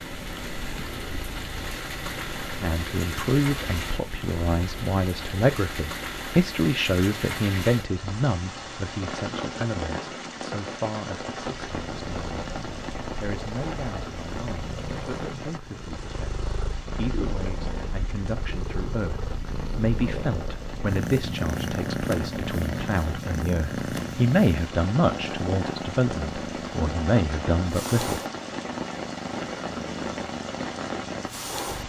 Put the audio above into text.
And he improved and popularised wireless telegraphy. History shows that he invented none of the essential elements so far as the system was concerned. There is no doubt in my mind that both of these effects, ether waves and conduction through Earth, may be felt when a discharge takes place between the cloud and the Earth. He may have done much towards its development, or he may have done but little.